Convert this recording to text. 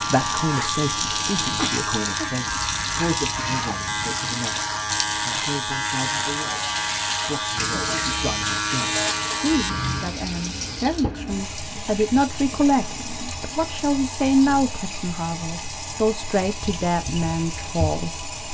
That coin of safety, speaking to your coin of safety, carries it from one straight to the next. That carries one side of the world, blocking the road as you shine in the sky. Said Anne, very true. I did not recollect. But what shall we say now, Captain Harville? Go straight to Dead Man's Hall.